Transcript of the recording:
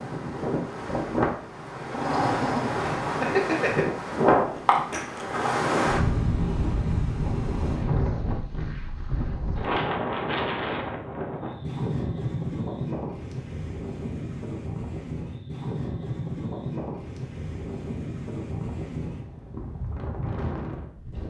(no speech)